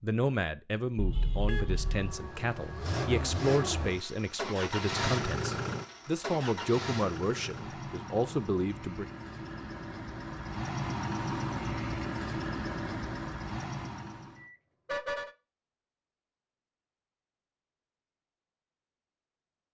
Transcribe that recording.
The nomad ever moved on with his tents and cattle, he explored space and exploited its contents. This form of Jokumar worship is also believed to bring